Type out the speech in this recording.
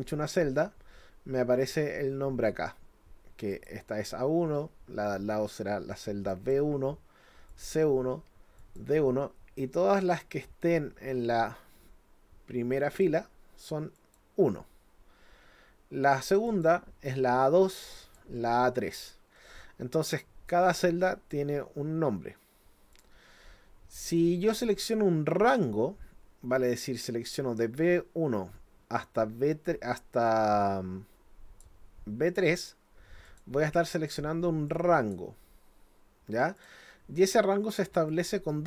una celda, me aparece el nombre acá, que esta es A1, la de al lado será la celda B1, C1, D1, y todas las que estén en la primera fila son 1. La segunda es la A2, la A3. Entonces cada celda tiene un nombre. Si yo selecciono un rango, vale decir selecciono de B1 hasta B3, voy a estar seleccionando un rango, ¿ya? Y ese rango se establece con